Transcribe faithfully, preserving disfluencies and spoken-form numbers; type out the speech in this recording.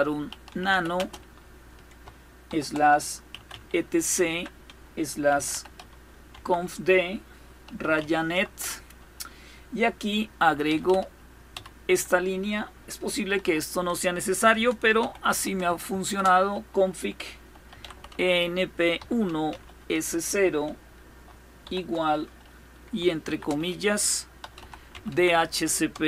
un nano slash etc slash confd rayanet y aquí agrego esta línea. Es posible que esto no sea necesario, pero así me ha funcionado. Config E N P uno S cero igual y entre comillas D H C P